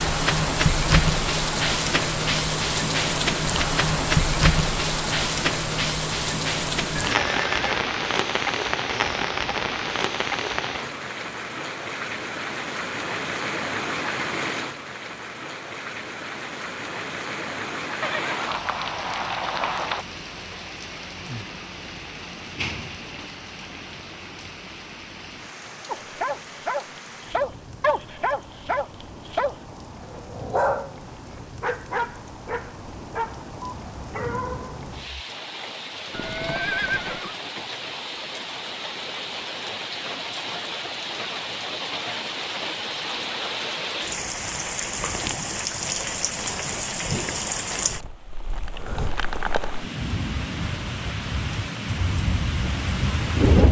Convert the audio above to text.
(no speech)